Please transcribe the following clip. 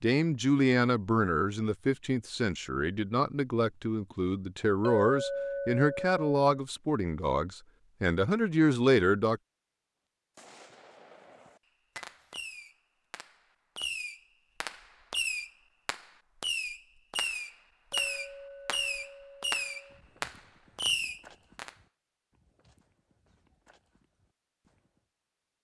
Dame Juliana Berners in the 15th century did not neglect to include the Terriers in her catalogue of sporting dogs, and 100 years later Dr.